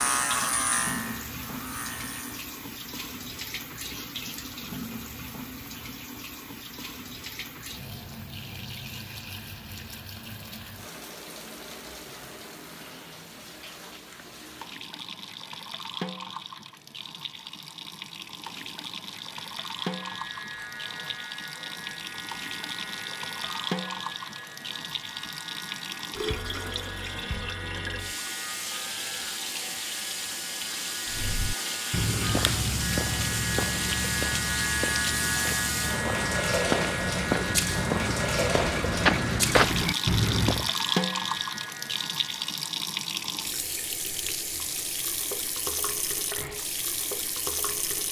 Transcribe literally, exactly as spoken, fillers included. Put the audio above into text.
(no speech)